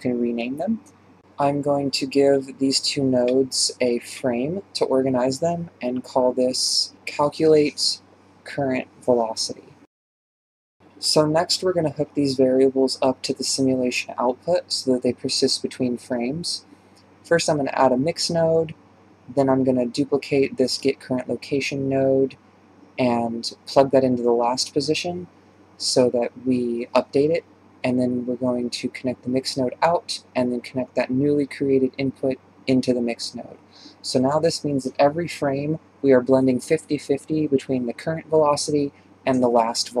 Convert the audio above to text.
can rename them. I'm going to give these two nodes a frame to organize them and call this calculate current velocity. So next we're going to hook these variables up to the simulation output so that they persist between frames. First I'm going to add a mix node, then I'm going to duplicate this getCurrentLocation node and plug that into the last position so that we update it, and then we're going to connect the mix node out and then connect that newly created input into the mix node. So now this means that every frame we are blending 50-50 between the current velocity and the last velocity.